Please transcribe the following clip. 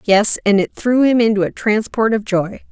Yes, and it threw him into a transport of joy.